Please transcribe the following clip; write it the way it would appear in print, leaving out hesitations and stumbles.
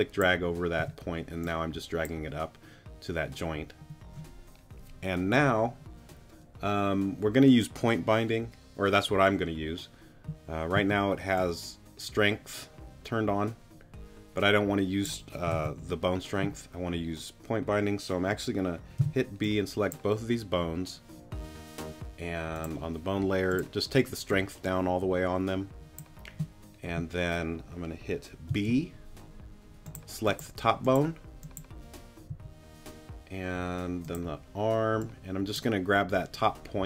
click drag over that point, and now I'm just dragging it up to that joint. And now we're going to use point binding, or that's what I'm going to use. Right now it has strength turned on, but I don't want to use the bone strength. I want to use point binding, so I'm actually going to hit B and select both of these bones. And on the bone layer, just take the strength down all the way on them. And then I'm going to hit B, select the top bone, and then the arm, and I'm just going to grab that top point.